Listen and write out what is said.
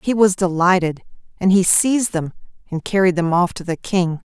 He was delighted, and he seized them and carried them off to the king.